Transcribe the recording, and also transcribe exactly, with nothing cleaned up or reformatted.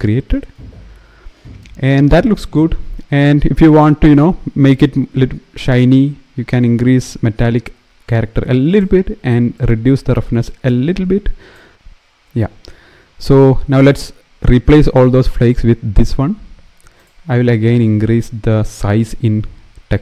created, and that looks good. And if you want to you know make it a little shiny, you can increase metallic character a little bit and reduce the roughness a little bit. Yeah, so now let's replace all those flakes with this one. I will again increase the size in text